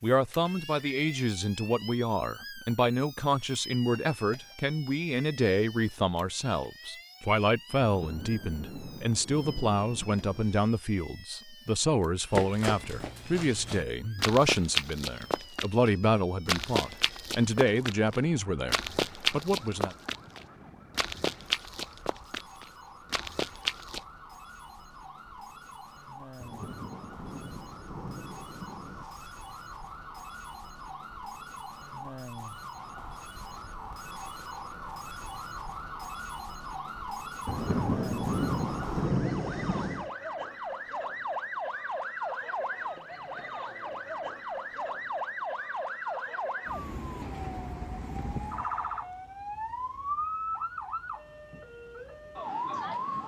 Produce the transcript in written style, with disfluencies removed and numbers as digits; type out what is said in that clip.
We are thumbed by the ages into what we are, and by no conscious inward effort can we in a day re-thumb ourselves. Twilight fell and deepened, and still the plows went up and down the fields, the sowers following after. Previous day, the Russians had been there. A bloody battle had been fought, and today the Japanese were there. But what was that?